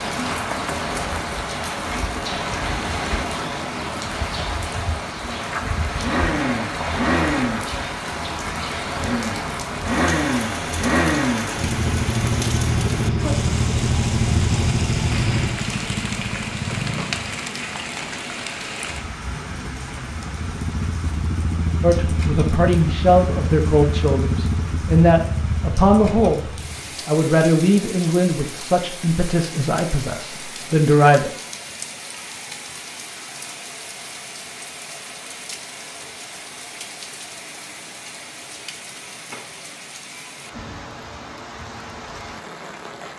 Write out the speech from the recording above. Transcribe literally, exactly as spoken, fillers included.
With a parting shout of their cold shoulders, and that, upon the whole, I would rather leave England with such impetus as I possess than derive it.